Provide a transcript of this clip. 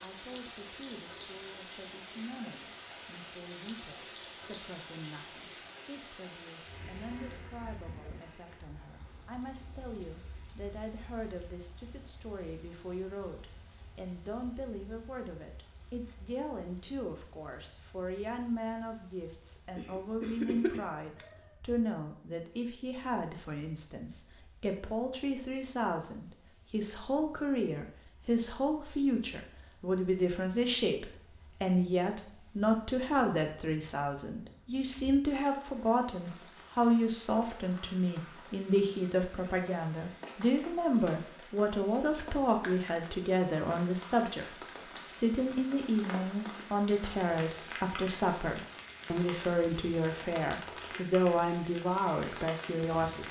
I told Patu the story of Shakespeare in full detail, suppressing nothing. It produced an indescribable effect on her. I must tell you that I'd heard of this stupid story before you wrote, and don't believe a word of it. It's galling, too, of course, for a young man of gifts and overweening pride to know that if he had, for instance, a paltry 3,000, his whole career, his whole future, would be differently shaped, and yet not to have that 3,000. You seem to have forgotten how you softened to me in the heat of propaganda. Do you remember what a lot of talk we had together on this subject, sitting in the evenings on the terrace after supper? I'm referring to your affair, though I'm devoured by curiosity.